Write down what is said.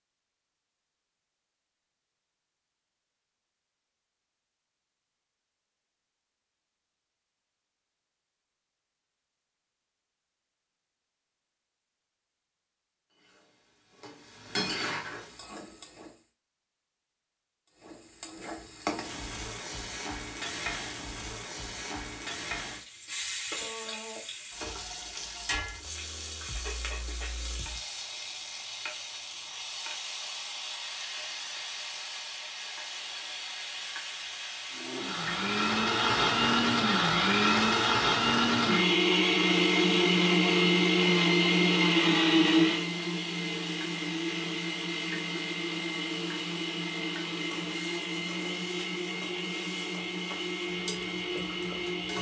(no speech)